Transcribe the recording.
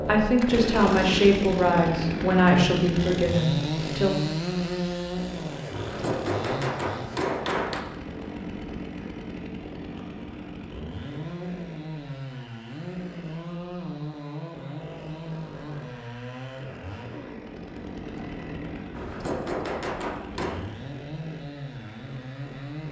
I think just how my shape will rise when I shall be forgiven, till